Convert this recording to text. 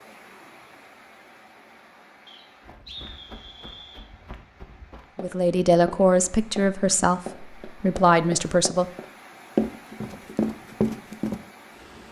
"With Lady Delacour's picture of herself," replied Mr. Percival.